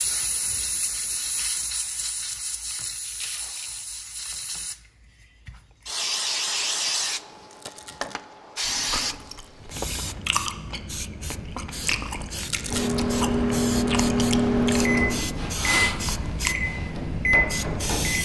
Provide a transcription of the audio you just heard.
(no speech)